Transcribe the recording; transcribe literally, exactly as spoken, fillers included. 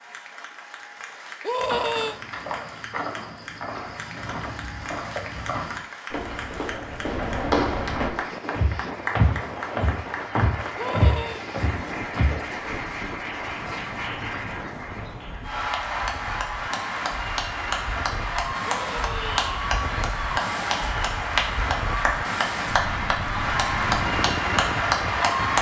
(no speech)